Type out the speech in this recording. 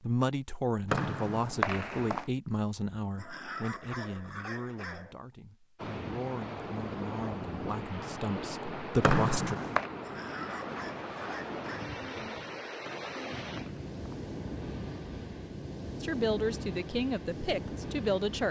The muddy torrent at a velocity of fully 8 miles an hour went eddying, whirling, and darting, and roaring among the gnarled and blackened stumps. The prostrate builders to the king of the Picts to build a church.